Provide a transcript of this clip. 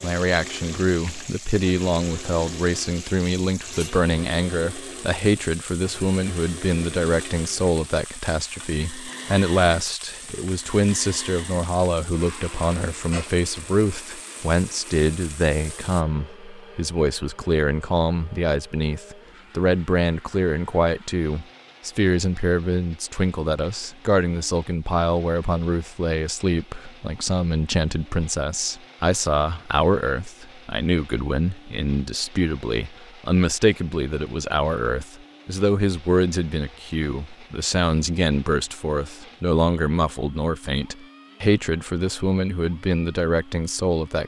My reaction grew, the pity long withheld racing through me linked with a burning anger, a hatred for this woman who had been the directing soul of that catastrophe. And at last, it was twin sister of Norhala who looked upon her from the face of Ruth. Whence did they come? His voice was clear and calm, the eyes beneath. The red brand clear and quiet too. Spheres and pyramids twinkled at us, guarding the silken pile whereupon Ruth lay asleep, like some enchanted princess. I saw our Earth. I knew, Goodwin, indisputably, unmistakably that it was our Earth, as though his words had been a cue. The sounds again burst forth, no longer muffled nor faint. Hatred for this woman who had been the directing soul of that